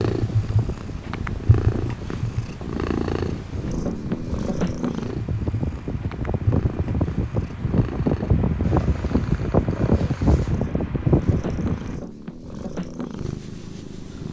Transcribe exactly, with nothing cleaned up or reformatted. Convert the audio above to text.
(no speech)